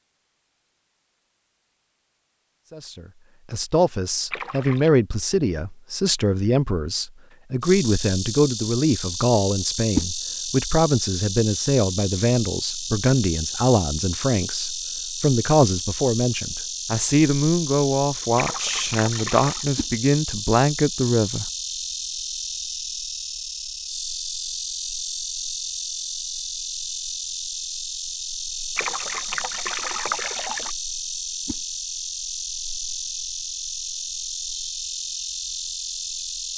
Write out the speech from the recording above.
Successor, Astolphus, having married Placidia, sister of the emperors, agreed with them to go to the relief of Gaul and Spain, which provinces had been assailed by the Vandals, Burgundians, Alans, and Franks, from the causes before mentioned. I see the moon go off watch, and the darkness begin to blanket the river.